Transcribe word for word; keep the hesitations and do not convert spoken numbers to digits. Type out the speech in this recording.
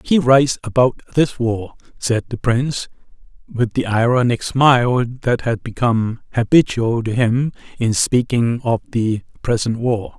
He writes about this war, said the prince, with the ironic smile that had become habitual to him in speaking of the present war.